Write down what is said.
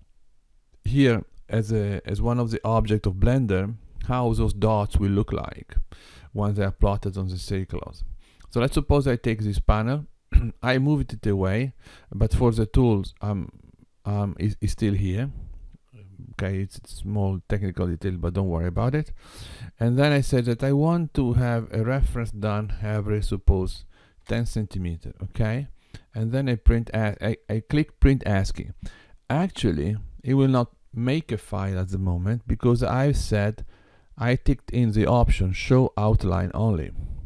here as one of the objects of Blender, how those dots will look like once they are plotted on the circles. So let's suppose I take this panel, I moved it away, but for the tools it's still here. Okay, it's a small technical detail, but don't worry about it. And then I said that I want to have a reference done every, suppose, 10 centimeters. Okay, and then I click print ASCII. Actually, it will not make a file at the moment because I said I ticked in the option show outline only.